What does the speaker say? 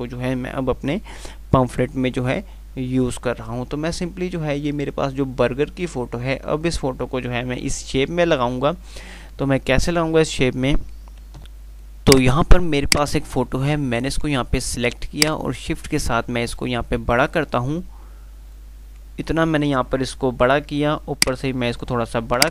जो है मैं अब अपने पम्फलेट में जो है यूज़ कर रहा हूँ। तो मैं सिंपली जो है ये मेरे पास जो बर्गर की फ़ोटो है, अब इस फ़ोटो को जो है मैं इस शेप में लगाऊंगा। तो मैं कैसे लगाऊंगा इस शेप में, तो यहाँ पर मेरे पास एक फ़ोटो है, मैंने इसको यहाँ पे सिलेक्ट किया और शिफ्ट के साथ मैं इसको यहाँ पे बड़ा करता हूँ। इतना मैंने यहाँ पर इसको बड़ा किया, ऊपर से मैं इसको थोड़ा सा बड़ा